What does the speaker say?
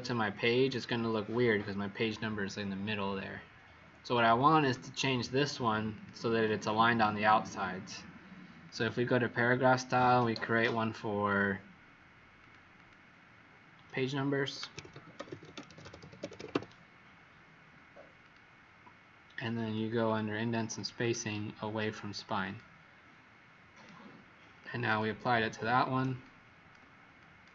to my page, it's going to look weird because my page number is in the middle there. So what I want is to change this one so that it's aligned on the outsides. So if we go to paragraph style, we create one for page numbers, and then you go under indents and spacing away from spine. And now we applied it to that one.